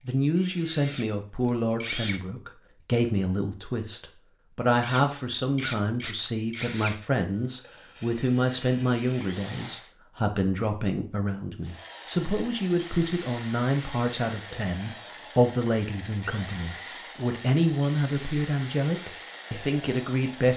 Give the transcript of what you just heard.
The news you sent me of poor Lord Pembroke gave me a little twist; but I have for some time perceived that my friends, with whom I spent my younger days, have been dropping around me. Suppose you had put it on 9 parts out of 10 of the ladies in company, would any one have appeared angelic? I think it agreed better